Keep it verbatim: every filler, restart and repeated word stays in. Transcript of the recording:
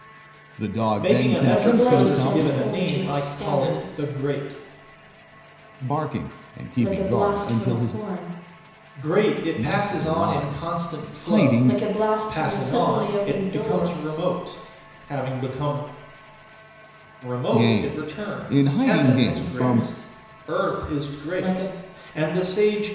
The dog Making then continues to given a name, I call it the Great. Barking and keeping guard until his Great, it passes on in constant flow. Like a blast passes on, it becomes remote. Having become remote, game. It returns. In hiding games from Earth is great, like a, and the sage